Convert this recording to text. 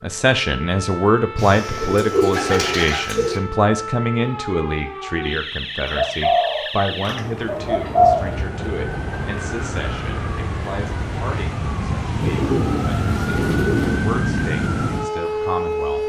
Accession, as a word applied to political associations, implies coming into a league, treaty, or confederacy by one hitherto a stranger to it, and secession implies departing from such league or confederacy. The word state instead of commonwealth.